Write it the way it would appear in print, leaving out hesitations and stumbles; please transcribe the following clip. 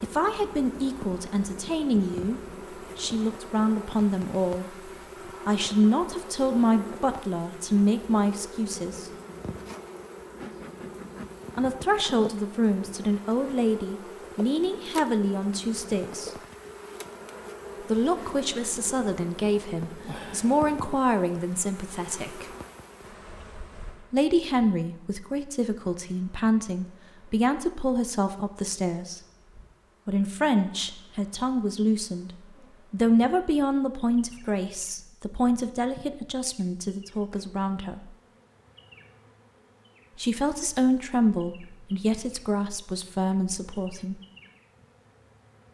If I had been equal to entertaining you," she looked round upon them all, "I should not have told my butler to make my excuses." On the threshold of the room stood an old lady, leaning heavily on 2 sticks. The look which Mr. Sutherland gave him was more inquiring than sympathetic. Lady Henry, with great difficulty and panting, began to pull herself up the stairs. But in French her tongue was loosened, though never beyond the point of grace, the point of delicate adjustment to the talkers round her. She felt his own tremble, and yet its grasp was firm and supporting.